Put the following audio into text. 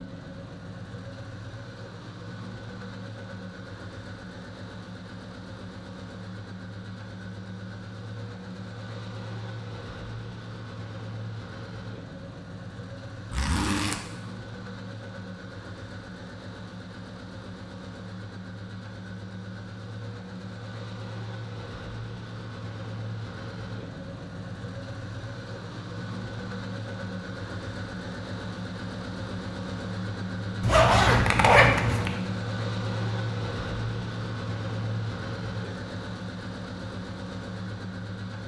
(no speech)